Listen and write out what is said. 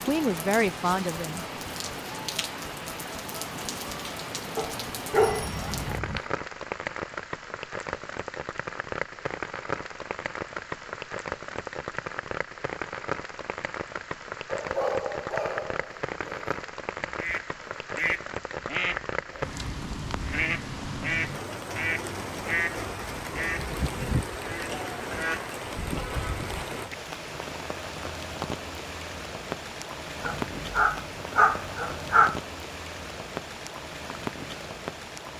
Queen was very fond of him.